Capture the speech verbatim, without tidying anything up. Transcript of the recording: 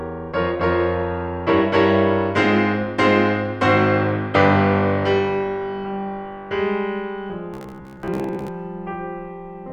(no speech)